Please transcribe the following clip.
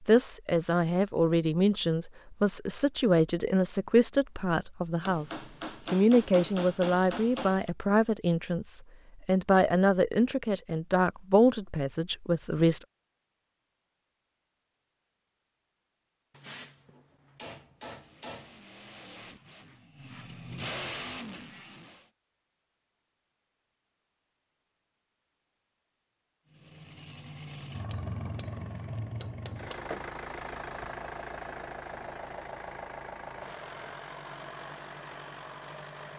This, as I have already mentioned, was situated in a sequestered part of the house, communicating with the library by a private entrance, and by another intricate and dark vaulted passage with the rest.